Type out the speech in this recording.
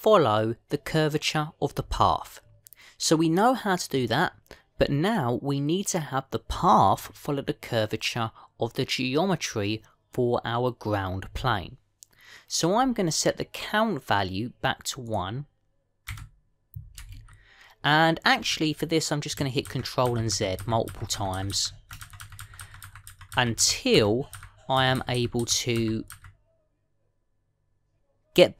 follow the curvature of the path. So we know how to do that, but now we need to have the path follow the curvature of the geometry for our ground plane. So I'm going to set the count value back to 1. And actually for this I'm just going to hit Ctrl and Z multiple times until I am able to get